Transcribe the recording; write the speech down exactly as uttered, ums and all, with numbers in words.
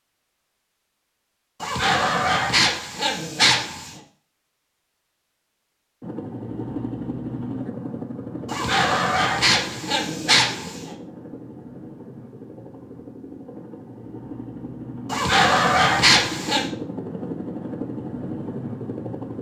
(no speech)